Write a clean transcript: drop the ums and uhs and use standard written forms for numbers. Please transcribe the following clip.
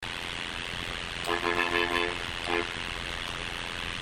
(no speech)